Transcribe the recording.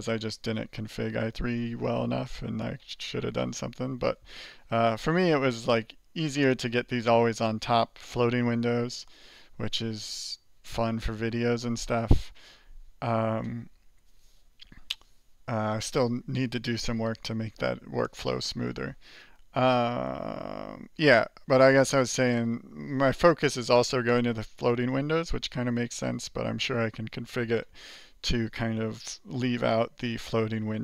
I just didn't config i3 well enough, and I should have done something. But for me, it was like easier to get these always on top floating windows, which is fun for videos and stuff. I still need to do some work to make that workflow smoother. Yeah, but I guess I was saying my focus is also going to the floating windows, which kind of makes sense, but I'm sure I can configure it to kind of leave out the floating window.